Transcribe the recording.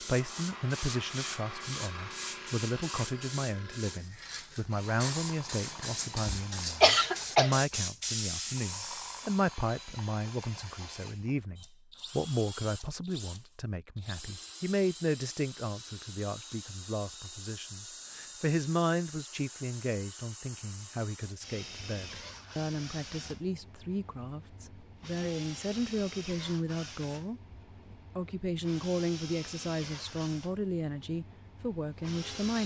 placed in a position of trust and honour, with a little cottage of my own to live in, with my rounds on the estate to occupy me in the morning, and my accounts in the afternoon, and my pipe and my Robinson Crusoe in the evening. What more could I possibly want to make me happy? He made no distinct answer to the Archdeacon's last proposition, for his mind was chiefly engaged on thinking how he could escape to bed. Vernon practised at least 3 crafts, varying sedentary occupation without door, occupation calling for the exercise of strong bodily energy for work in which the mind